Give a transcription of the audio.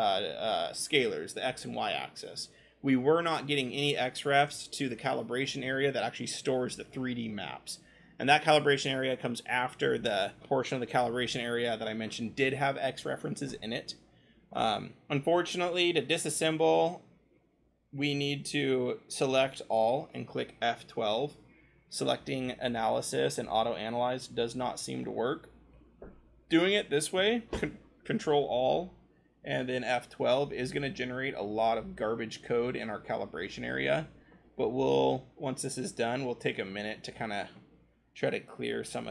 scalars, the X and Y axis. We were not getting any XREFs to the calibration area that actually stores the 3D maps. And that calibration area comes after the portion of the calibration area that I mentioned did have X references in it. Unfortunately, to disassemble, we need to select all and click F12. Selecting analysis and auto analyze does not seem to work. Doing it this way, control all and then F12 is going to generate a lot of garbage code in our calibration area. But once this is done, we'll take a minute to kind of try to clear some of